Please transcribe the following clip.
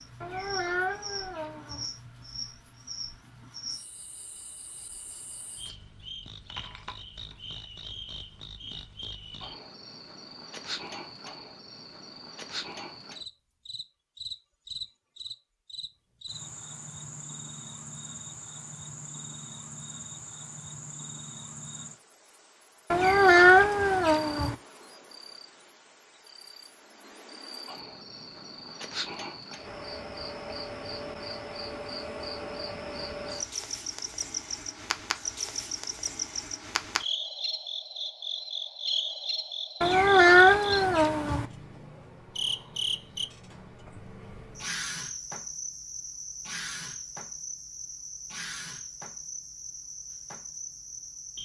(no speech)